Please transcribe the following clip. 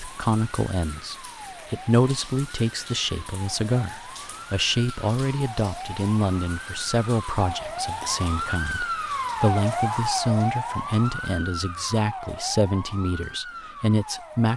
conical ends. It noticeably takes the shape of a cigar, a shape already adopted in London for several projects of the same kind. The length of this cylinder from end to end is exactly 70 meters, and its maximum